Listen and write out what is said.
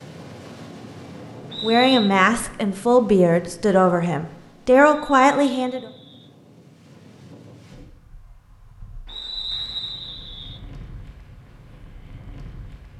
wearing a mask and full beard, stood over him. Daryl quietly handed over.